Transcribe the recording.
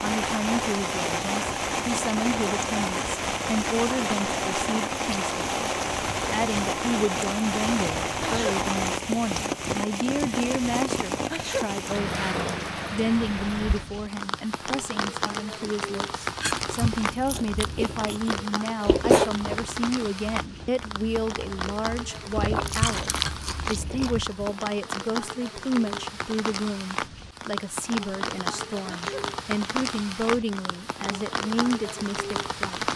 On returning to his residence, he summoned his attendants and ordered them to proceed hastily, adding that he would join them there early the next morning. "My dear master," cried old Adam, bending the knee before him and pressing his arm to his lips. "Something tells me that if I leave you now, I shall never see you again." It wheeled a large white owl, distinguishable by its ghostly plumage through the gloom, like a seabird in a storm, and hooting bodingly as it winged its mystic flight.